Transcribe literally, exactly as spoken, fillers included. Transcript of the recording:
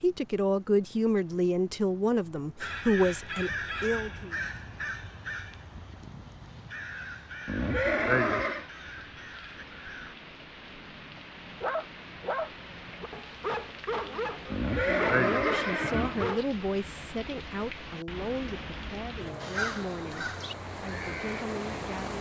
He took it all good-humoredly until one of them, who was an ill There you go. She saw her little boy setting out alone with the crab in the gray of morning, as the gentleman gathered